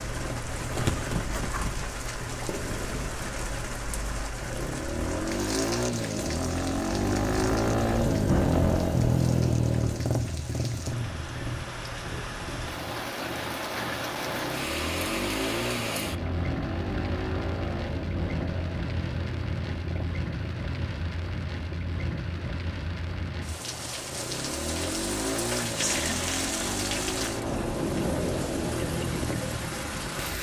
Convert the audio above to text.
(no speech)